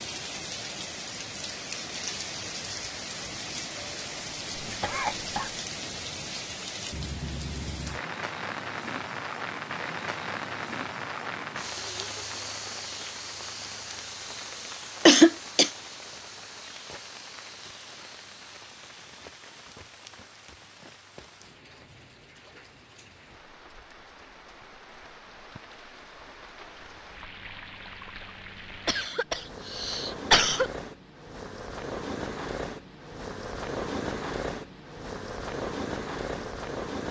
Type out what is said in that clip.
(no speech)